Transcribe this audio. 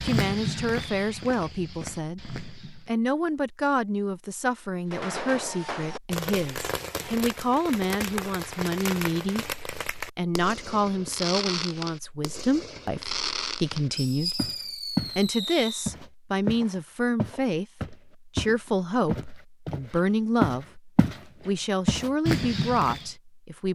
She managed her affairs well, people said, and no one but God knew of the suffering that was her secret and his. Can we call a man who wants money needy, and not call him so when he wants wisdom? He continued. And to this, by means of firm faith, cheerful hope, and burning love, we shall surely be brought if we